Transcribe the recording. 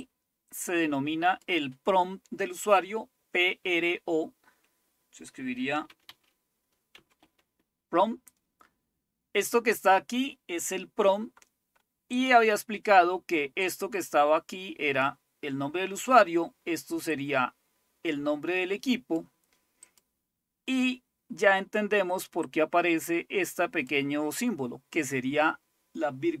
se denomina el prompt del usuario, PRO. Se escribiría prompt. Esto que está aquí es el prompt y había explicado que esto que estaba aquí era el nombre del usuario, esto sería el nombre del equipo y ya entendemos por qué aparece este pequeño símbolo que sería la vírgula.